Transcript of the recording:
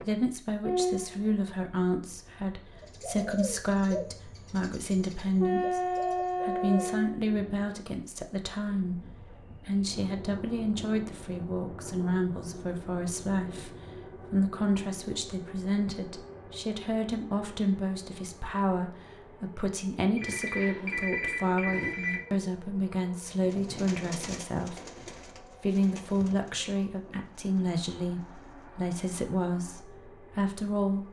The limits by which this rule of her aunt's had circumscribed Margaret's independence had been silently rebelled against at the time, and she had doubly enjoyed the free walks and rambles of her forest life from the contrast which they presented. She had heard him often boast of his power of putting any disagreeable thought far away from her. She rose up and began slowly to undress herself, feeling the full luxury of acting leisurely, late as it was. After all,